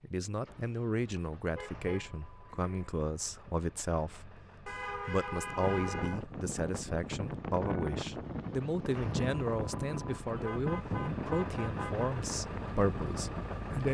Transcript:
It is not an original gratification coming to us of itself, but must always be the satisfaction of a wish. The motive in general stands before the will in protean forms, purpose,